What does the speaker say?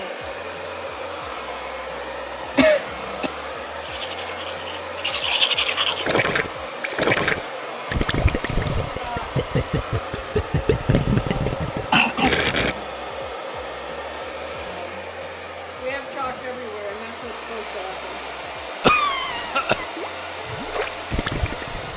everywhere, and that's what's supposed to happen.